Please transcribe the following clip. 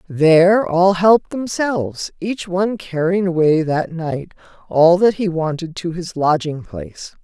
There all helped themselves, each one carrying away that night all that he wanted to his lodging place.